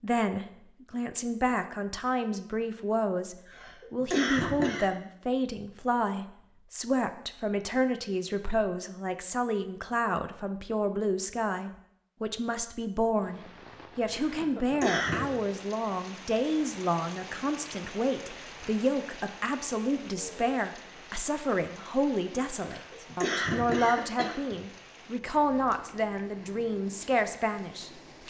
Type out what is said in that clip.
Then, glancing back on time's brief woes, will he behold them fading fly, swept from eternity's repose like sullying cloud from pure blue sky, which must be borne, yet who can bear hours long, days long, a constant weight, the yoke of absolute despair, a suffering wholly desolate, nor loved have been? Recall not then the dreams scarce vanished,